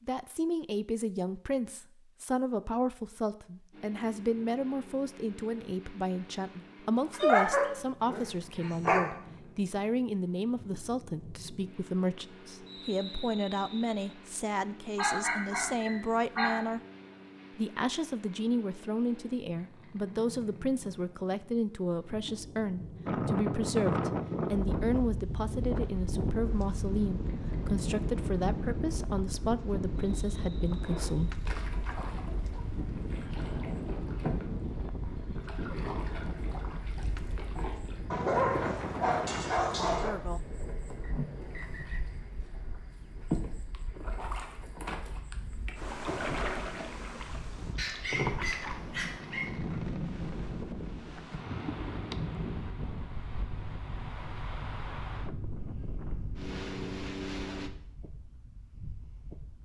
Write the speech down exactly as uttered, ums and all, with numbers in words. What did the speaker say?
That seeming ape is a young prince, son of a powerful sultan, and has been metamorphosed into an ape by enchantment. Amongst the rest, some officers came on board, desiring in the name of the sultan to speak with the merchants. He had pointed out many sad cases in the same bright manner. The ashes of the genie were thrown into the air, but those of the princess were collected into a precious urn to be preserved, and the urn was deposited in a superb mausoleum, constructed for that purpose on the spot where the princess had been consumed. Virgil.